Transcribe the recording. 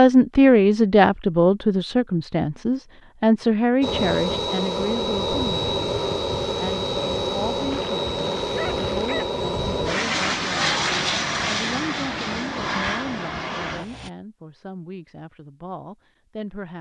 Pleasant theories adaptable to the circumstances, and Sir Harry cherished an agreeable opinion. And all things considered, the whole was very happy, and the young gentleman was more in love with him, and for some weeks after the ball, than perhaps